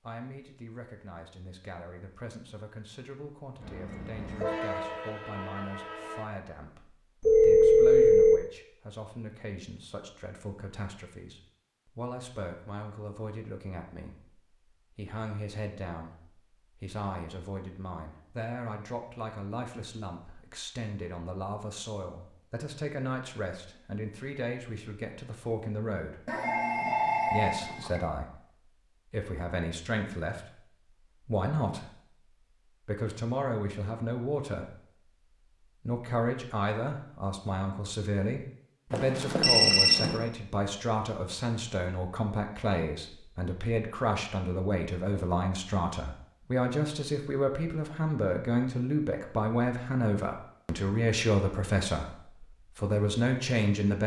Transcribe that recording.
I immediately recognized in this gallery the presence of a considerable quantity of the dangerous gas called by miners fire damp, the explosion of which has often occasioned such dreadful catastrophes. While I spoke, my uncle avoided looking at me. He hung his head down. His eyes avoided mine. There I dropped like a lifeless lump, extended on the lava soil. Let us take a night's rest, and in 3 days we shall get to the fork in the road. Yes, said I, if we have any strength left. Why not? Because tomorrow we shall have no water. Nor courage either? Asked my uncle severely. The beds of coal were separated by strata of sandstone or compact clays, and appeared crushed under the weight of overlying strata. We are just as if we were people of Hamburg going to Lübeck by way of Hanover, to reassure the professor, for there was no change in the